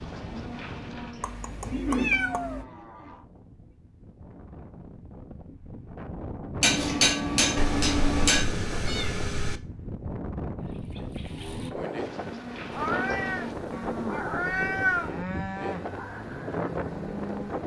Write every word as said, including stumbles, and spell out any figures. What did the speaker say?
(no speech)